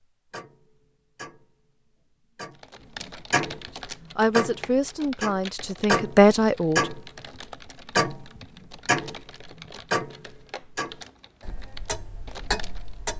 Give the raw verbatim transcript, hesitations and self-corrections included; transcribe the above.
I was at first inclined to think that I ought.